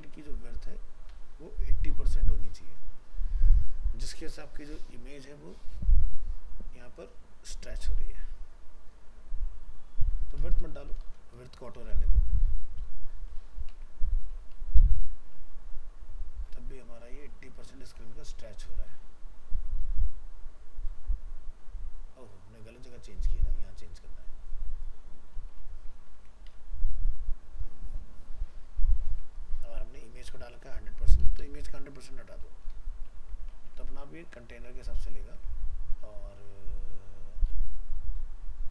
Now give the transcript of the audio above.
की जो वर्थ है वो 80% होनी चाहिए, जिसके साथ आपकी जो इमेज है वो यहाँ पर स्ट्रेच हो रही है। तो वर्थ मत डालो, वर्थ को ऑटो रहने दो, तब भी हमारा ये 80% स्क्रीन का स्ट्रेच हो रहा है। ओह, हमने गलत जगह चेंज किया ना, यहाँ चेंज करना है। और हमने इमेज को डाल का 100%, तो इमेज का 100% हटा दो, तो अपना भी कंटेनर के हिसाब से लेगा। और